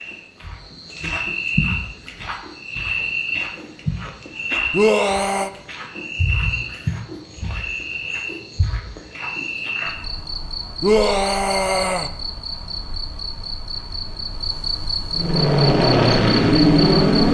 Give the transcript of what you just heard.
(no speech)